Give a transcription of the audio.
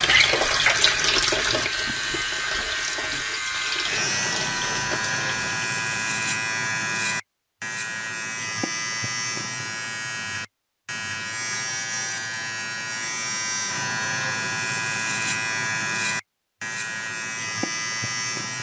(no speech)